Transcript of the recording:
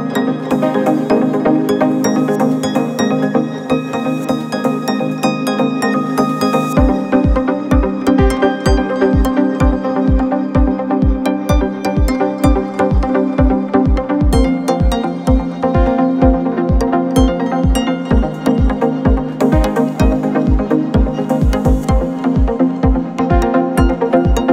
(no speech)